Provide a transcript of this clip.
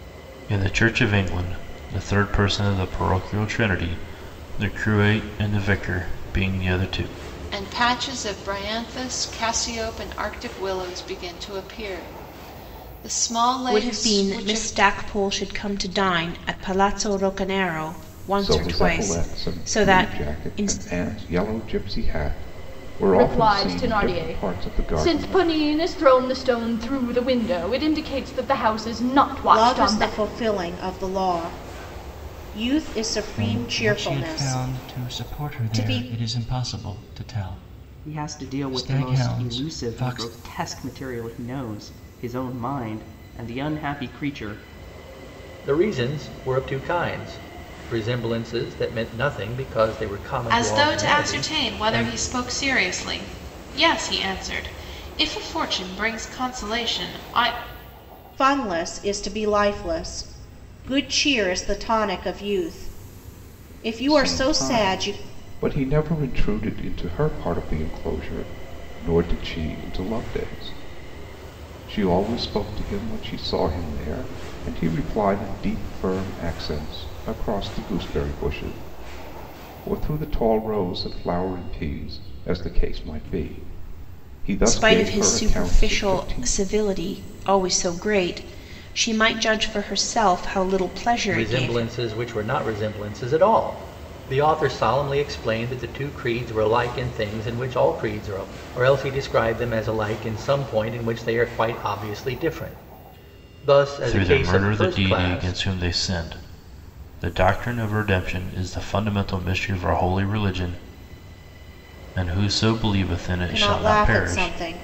In the Church of England, the third person of the parochial trinity, the curate and the vicar being the other two. And patches of bryanthus, cassiope, and arctic willows begin to appear. The small lakes would have been Miss Stackpole should come to dine at Palazzo Roccanero once or twice, so that and yellow gypsy hat were often seen in different parts of the garden. Since Ponine has thrown the stone through the window, it indicates that the house is not watched on. Love is the fulfilling of the law. Youth is supreme cheerfulness. What she had found to support her there, it is impossible to tell. He has to deal with the most elusive and grotesque material he knows, his own mind, and the unhappy creature. The reasons were of two kinds. Resemblances that meant nothing because they were common to all humanity. As though to ascertain whether he spoke seriously. Yes, he answered. If a fortune brings consolation, Funless is to be lifeless. Good cheer is the tonic of youth. If you are so sad you... But he never intruded into her part of the enclosure, nor did she into Loveday's. She always spoke to him when she saw him there, and he replied in deep, firm accents across the gooseberry bushes, or through the tall rows of flowering peas, as the case might be. He thus, in spite of his superficial civility, always so great, she might judge for herself how little pleasure it gave. Resemblances which were not resemblances at all. The author solemnly explained that the two creeds were alike in things in which all creeds are, or else he described them as alike in some point in which they are quite obviously different. Thus, as through the murder of the deity against whom they sinned. The doctrine of redemption is the fundamental mystery of our holy religion, and whoso believeth in it shall not perish,